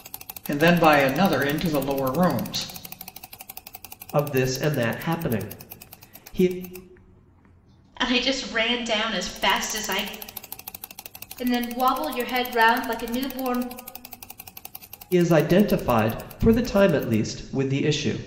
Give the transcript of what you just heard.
and then by another into the lower rooms. Of this and that happening. And I just ran down as fast as I... And then wobbled your head round like a newborn... He is identified, for the time at least, with the issue.